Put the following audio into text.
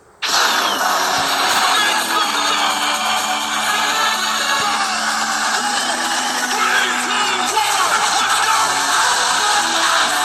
(no speech)